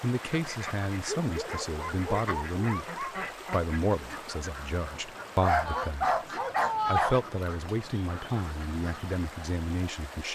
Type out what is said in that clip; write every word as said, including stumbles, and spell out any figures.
and the cases had in some instances been bodily removed, by the Morlocks as I judged. By the fact, I felt that I was wasting my time in the academic examination of machines.